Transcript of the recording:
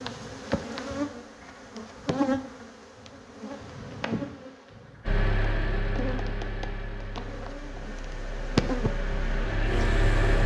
(no speech)